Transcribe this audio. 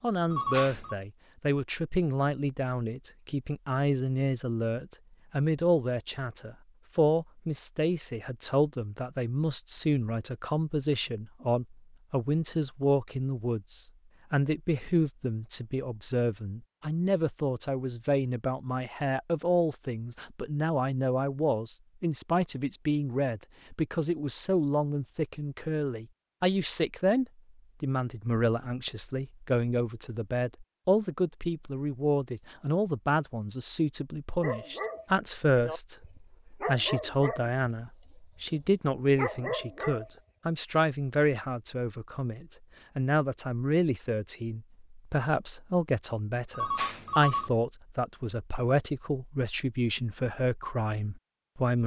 On Anne's birthday they were tripping lightly down it, keeping eyes and ears alert amid all their chatter, for Miss Stacy had told them that they must soon write a composition on A Winter's Walk in the Woods, and it behooved them to be observant. "I never thought I was vain about my hair of all things, but now I know I was, in spite of its being red, because it was so long and thick and curly." "Are you sick then?" demanded Marilla anxiously, going over to the bed. "All the good people are rewarded and all the bad ones are suitably punished." At first, as she told Diana, she did not really think she could. "I'm striving very hard to overcome it, and now that I'm really 13, perhaps I'll get on better." I thought that was a poetical retribution for her crime. Why,